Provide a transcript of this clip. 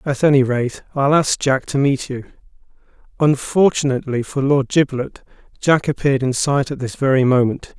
At any rate, I'll ask Jack to meet you." Unfortunately for Lord Giblet, Jack appeared in sight at this very moment.